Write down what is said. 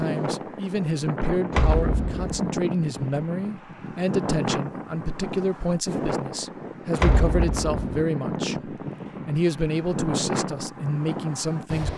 Sometimes, even his impaired power of concentrating his memory and attention on particular points of business has recovered itself very much, and he has been able to assist us in making some things